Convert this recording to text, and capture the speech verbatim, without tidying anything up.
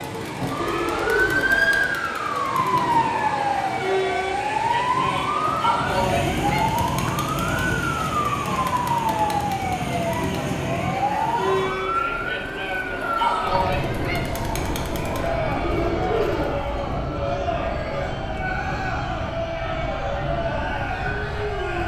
(no speech)